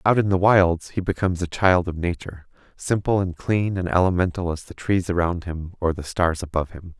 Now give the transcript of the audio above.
Out in the wilds, he becomes a child of nature, simple and clean and elemental as the trees around him or the stars above him.